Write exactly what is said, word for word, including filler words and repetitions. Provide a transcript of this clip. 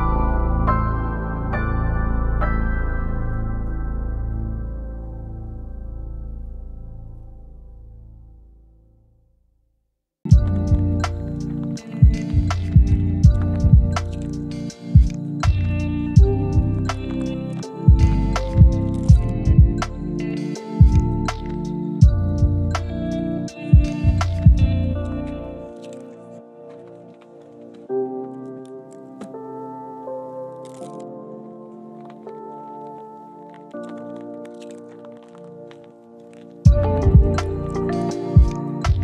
(no speech)